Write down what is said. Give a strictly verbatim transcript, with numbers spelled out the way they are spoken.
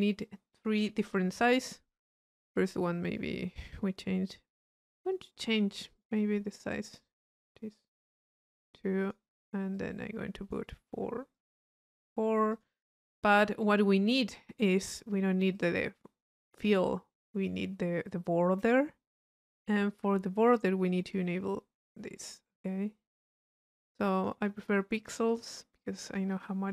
need three different size. First one, maybe we change. I want to change maybe the size. This two, and then I'm going to put four, four. But what we need is we don't need the, the fill. We need the the border, and for the border we need to enable this. Okay. So I prefer pixels because I know how much